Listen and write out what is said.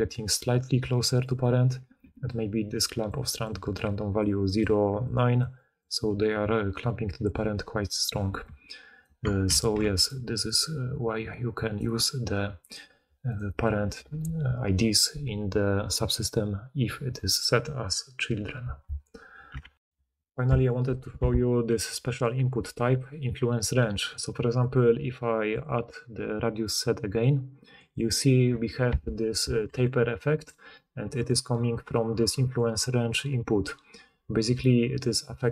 getting slightly closer to parent, and maybe this clamp of strand got random value 0.9, so they are clamping to the parent quite strong. So yes, this is why you can use the parent IDs in the subsystem if it is set as children. Finally, I wanted to show you this special input type, influence range. So for example, if I add the radius set again, you see we have this taper effect, and it is coming from this influence range input. Basically, it is affecting